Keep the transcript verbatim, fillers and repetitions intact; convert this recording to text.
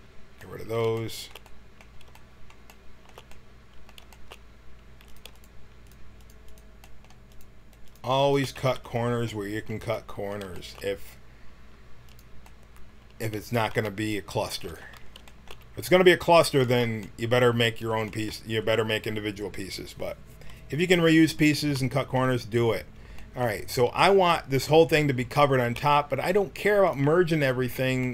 Get rid of those. Always cut corners where you can cut corners if if it's not going to be a cluster. If it's going to be a cluster, then you better make your own piece. You better make individual pieces. But if you can reuse pieces and cut corners, do it. All right, so I want this whole thing to be covered on top, but I don't care about merging everything